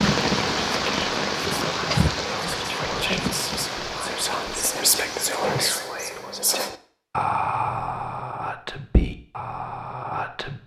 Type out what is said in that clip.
(no speech)